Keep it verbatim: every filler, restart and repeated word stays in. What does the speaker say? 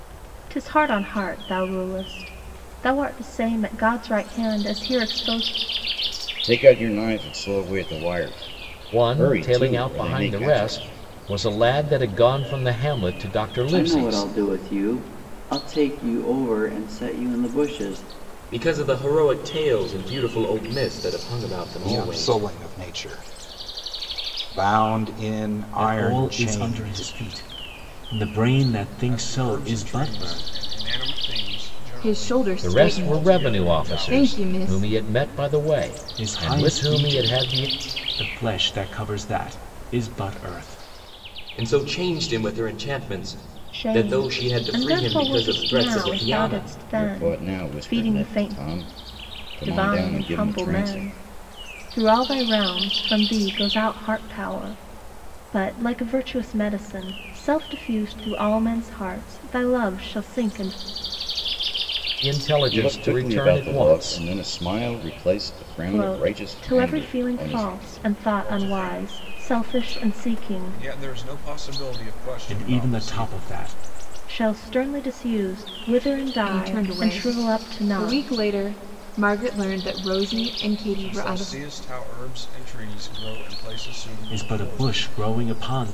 'Tis heart on heart thou rulest. Thou art the same at God's right hand as here exposed. Take out your knife and saw away at the wires. One, Hurry, tailing too, out behind the rest, was a lad that had gone from the hamlet to Doctor Livesey's. I know what I'll do with you. I'll take you over and set you in the bushes. Because of the heroic tales and beautiful old myths that have hung about them the always. The unsulling of nature. Bound in that iron all chains. Is under his feet. And the brain that thinks so is but his shoulders. The rest were revenue officers, you, whom he had met by the way, his and with whom he had had the... The flesh that covers that is but earth. And so changed him with her enchantments, Shame. That though she had to free him because of threats of the Fianna, now feeding the faint, Tom, divine and humble men. Through all thy realms, from thee goes out heart power. But, like a virtuous medicine, self-diffused through all men's hearts, thy love shall sink and... The intelligence to return at once. And then a smile replaced the frown Float, of righteous till every feeling false and thought unwise, selfish and seeking. Yet there is no possibility of question. And even the top of that shall sternly disused, wither and die, and, and shrivel up to naught. A week later, Margaret learned that Rosie and Katie were out of... Thou seest how herbs and trees grow in places suitable. Is but a bush growing upon